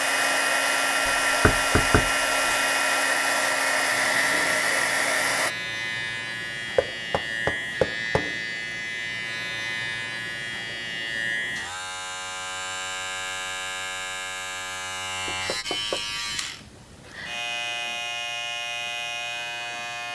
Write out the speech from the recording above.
(no speech)